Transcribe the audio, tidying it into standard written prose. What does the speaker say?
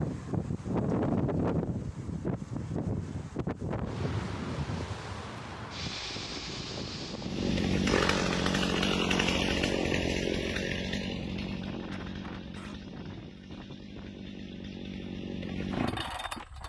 (no speech)